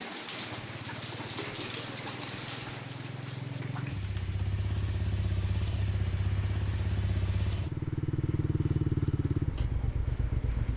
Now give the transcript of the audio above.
(no speech)